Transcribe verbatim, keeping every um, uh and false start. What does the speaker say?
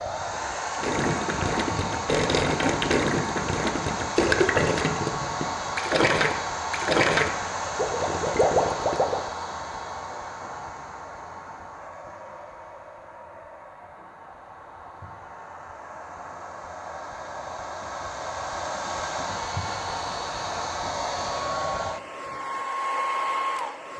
(no speech)